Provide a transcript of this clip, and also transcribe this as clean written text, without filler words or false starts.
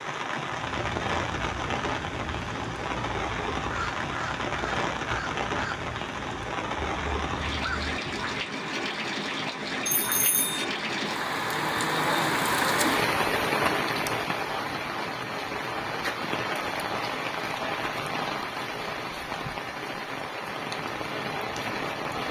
(no speech)